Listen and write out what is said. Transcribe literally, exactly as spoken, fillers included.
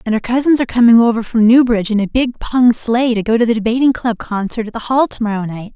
and her cousins are coming over from Newbridge in a big pung sleigh to go to the debating club concert at the hall tomorrow night.